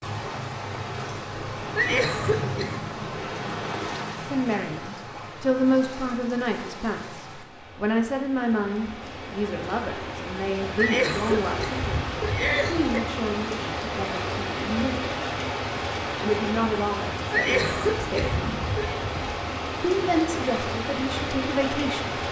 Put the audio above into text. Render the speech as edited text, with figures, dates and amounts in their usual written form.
In Merriment, till the most part of the night was past, when I said in my mind, these are lovers, and they have been a long while together. We have shown together and it was not at all necessary to stay at home. He then suggested that we should take a vacation,